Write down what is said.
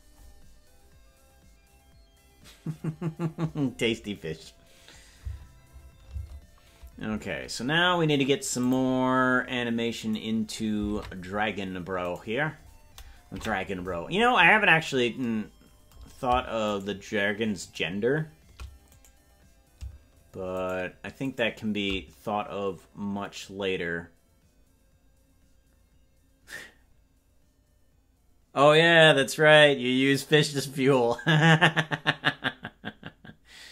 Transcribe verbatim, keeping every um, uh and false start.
Tasty fish. Okay, so now we need to get some more animation into Dragon Bro here. Dragon Bro. You know, I haven't actually mm, thought of the dragon's gender, but I think that can be thought of much later. Oh yeah, that's right. You use fish as fuel.